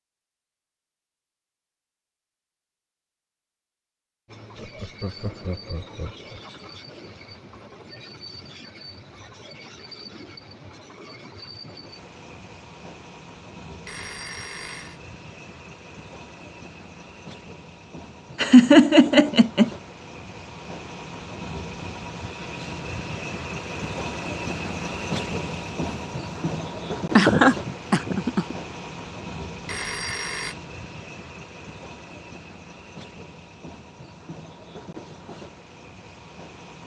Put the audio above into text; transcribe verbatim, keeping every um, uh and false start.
(no speech)